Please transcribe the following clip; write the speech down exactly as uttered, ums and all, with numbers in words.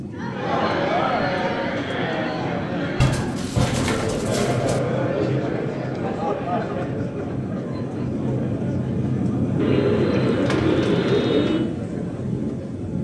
(no speech)